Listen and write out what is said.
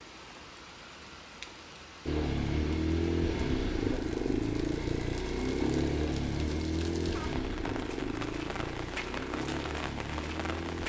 (no speech)